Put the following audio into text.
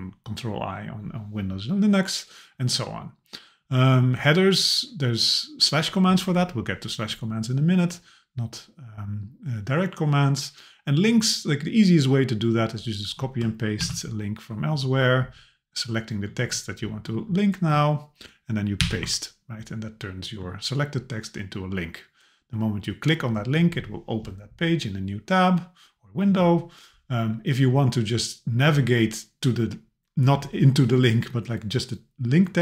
Control-I on Windows and Linux, and so on. Headers, there's / commands for that. We'll get to / commands in a minute, not direct commands. And links, like the easiest way to do that is just copy and paste a link from elsewhere, selecting the text that you want to link now, and then you paste, right? And that turns your selected text into a link. The moment you click on that link, it will open that page in a new tab or window. If you want to just navigate to the, not into the link, but like just the link text,